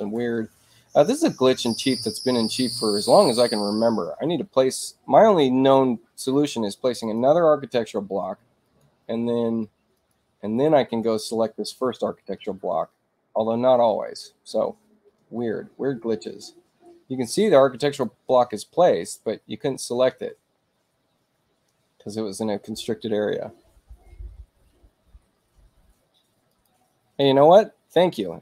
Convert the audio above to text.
something weird. This is a glitch in Chief that's been in Chief for as long as I can remember. I need to place, my only known solution is placing another architectural block, and then I can go select this first architectural block, although not always. So weird glitches. You can see the architectural block is placed, but you couldn't select it because it was in a constricted area. Hey, you know what? Thank you.